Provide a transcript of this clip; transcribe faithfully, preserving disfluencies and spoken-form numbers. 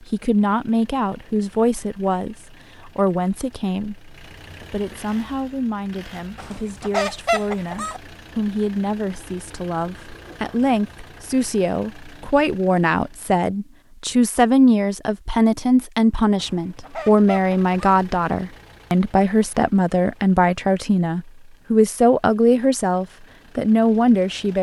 He could not make out whose voice it was, or whence it came, but it somehow reminded him of his dearest Florina, whom he had never ceased to love. At length, Soussio, quite worn out, said, "Choose seven years of penitence and punishment, or marry my goddaughter," and by her stepmother and by Troutina, who is so ugly herself that no wonder she bears